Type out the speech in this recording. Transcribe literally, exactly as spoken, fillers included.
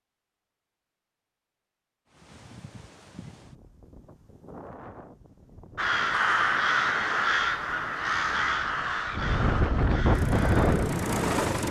(no speech)